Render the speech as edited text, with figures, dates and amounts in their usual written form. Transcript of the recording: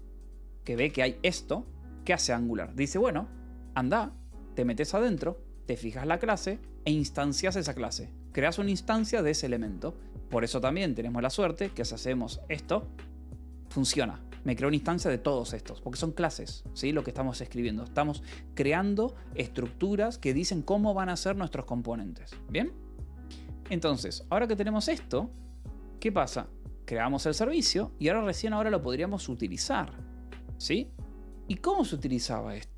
que ve que hay esto que hace Angular. Dice, bueno, anda, te metes adentro, te fijas la clase e instancias esa clase. Creas una instancia de ese elemento. Por eso también tenemos la suerte que si hacemos esto, funciona. Me creo una instancia de todos estos, porque son clases, ¿sí? Lo que estamos escribiendo. Estamos creando estructuras que dicen cómo van a ser nuestros componentes. ¿Bien? Entonces, ahora que tenemos esto, ¿qué pasa? Creamos el servicio y ahora lo podríamos utilizar, ¿sí? ¿Y cómo se utilizaba esto?